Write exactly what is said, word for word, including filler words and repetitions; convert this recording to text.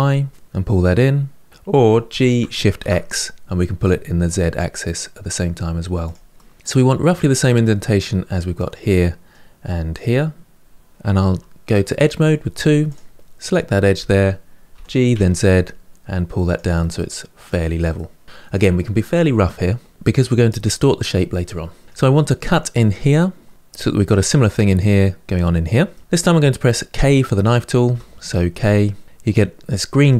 I and pull that in, or G Shift X and we can pull it in the Z axis at the same time as well. So we want roughly the same indentation as we've got here and here, and I'll go to edge mode with two, select that edge there, G then Z, and pull that down so it's fairly level. Again, we can be fairly rough here because we're going to distort the shape later on. So I want to cut in here so that we've got a similar thing in here going on in here. This time I'm going to press K for the knife tool, so K, you get this green